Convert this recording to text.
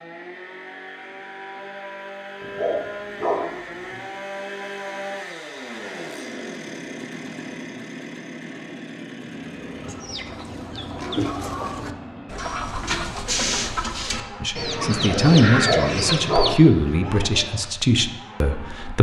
Since the Italian restaurant is such a peculiarly British institution, the